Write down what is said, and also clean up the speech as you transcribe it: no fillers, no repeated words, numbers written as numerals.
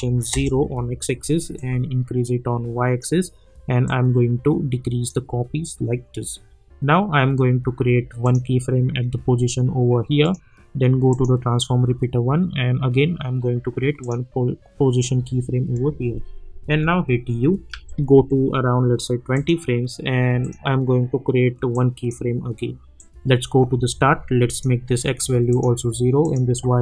him 0 on x-axis and increase it on y-axis, and I'm going to decrease the copies like this. Now I'm going to create one keyframe at the position over here, then go to the transform repeater 1, and again I'm going to create one position keyframe over here, and now hit U, go to around let's say 20 frames, and I'm going to create one keyframe again. Let's go to the start. Let's make this x value also 0 and this y